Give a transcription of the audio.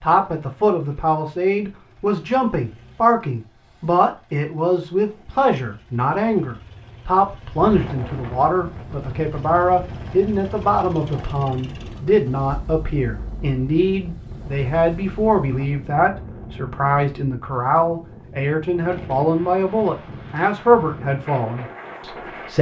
Top at the foot of the palisade was jumping, barking, but it was with pleasure, not anger. Top plunged into the water, but the capybara, hidden at the bottom of the pond, did not appear. Indeed, they had before believed that, surprised in the corral, Ayrton had fallen by a bullet, as Herbert had fallen.